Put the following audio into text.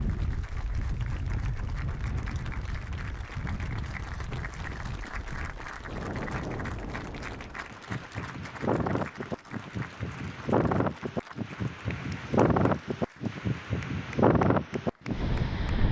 (no speech)